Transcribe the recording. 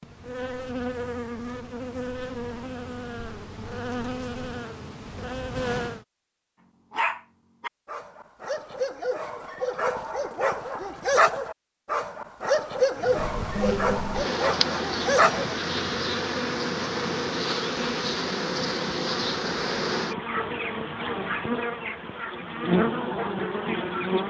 (no speech)